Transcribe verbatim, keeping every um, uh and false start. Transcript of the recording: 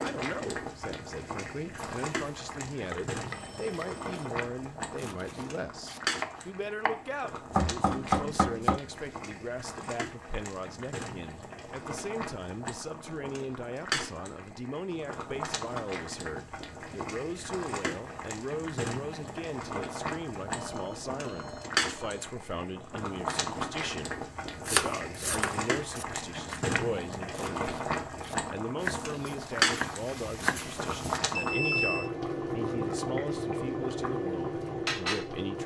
I don't know, Sam said frankly, and unconsciously he added, they might be more and they might be less. You better look out. He flew closer and unexpectedly grasped the back of Penrod's neck again. At the same time, the subterranean diapason of a demoniac bass viol was heard. It rose to a wail, and rose and rose again till it screamed like a small siren. The fights were founded in mere superstition. The dogs are even more superstitious than boys and girls. And the most firmly established of all dog superstitions is that any dog, be he the smallest and feeblest in the world, can whip any